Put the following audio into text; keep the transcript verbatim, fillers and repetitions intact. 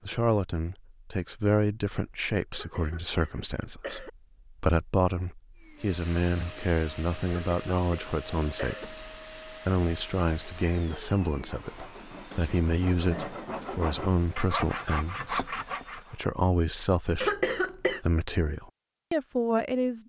The charlatan takes very different shapes according to circumstances, but at bottom he is a man who cares nothing about knowledge for its own sake, and only strives to gain the semblance of it, that he may use it for his own personal ends, which are always selfish and material. Therefore it is